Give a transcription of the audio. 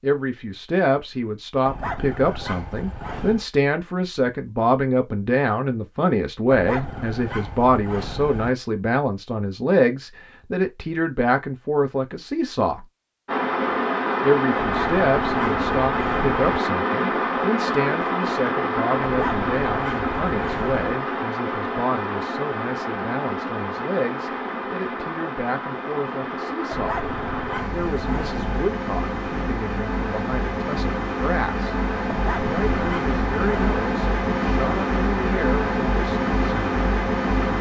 Every few steps he would stop to pick up something, then stand for a second bobbing up and down in the funniest way, as if his body was so nicely balanced on his legs that it teetered back and forth like a seesaw. Every few steps he would stop to pick up something, then stand for a second bobbing up and down in the funniest way, as if his body was so nicely balanced on his legs that it teetered back and forth like a seesaw. There was Mrs. Woodcock peeping at him from behind a tussock of grass. Right under his very nose it shot up into the air with a whistling sound.